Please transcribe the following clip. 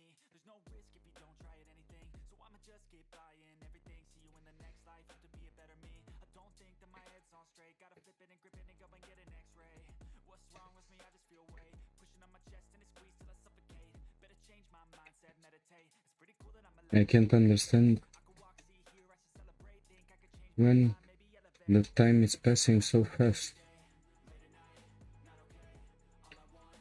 There's no risk if you don't try at anything, so I'ma just keep buying everything. See you in the next life, have to be a better me. I don't think that my head's on straight, gotta flip it and grip it and go and get an x-ray. What's wrong with me? I just feel weight pushing on my chest and it squeezes till I suffocate. Better change my mindset, meditate. It's pretty cool that I'm alive. I can't understand when the time is passing so fast.